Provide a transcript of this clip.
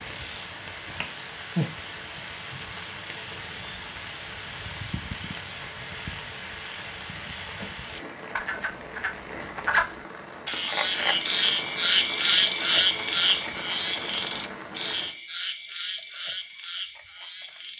(no speech)